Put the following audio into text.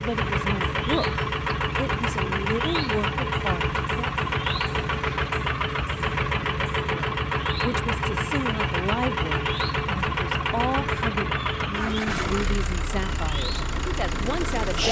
But it was not a book. It was a little work of art which was to sing like a live one, but it was all covered with diamonds, rubies, and sapphires. I think that's one set of